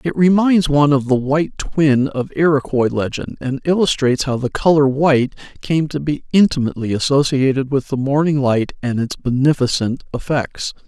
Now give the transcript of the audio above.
It reminds one of the white twin of Iroquois legend and illustrates how the color white came to be intimately associated with the morning light and its beneficent effects.